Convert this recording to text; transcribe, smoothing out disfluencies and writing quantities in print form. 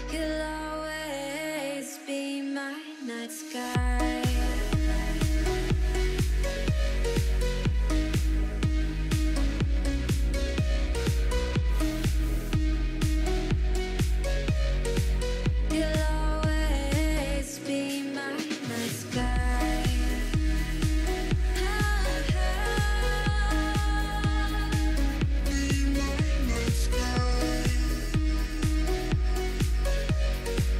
You'll always be my night sky.